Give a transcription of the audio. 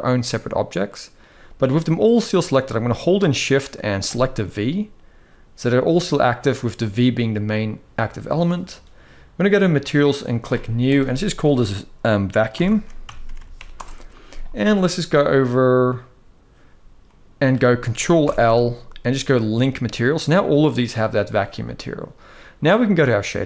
own separate objects. But with them all still selected, I'm going to hold in Shift and select a V. So they're all still active, with the V being the main active element. I'm going to go to Materials and click New, and let's just call this Vacuum. And let's just go over and go Control L and just go Link Materials. Now all of these have that vacuum material. Now we can go to our shader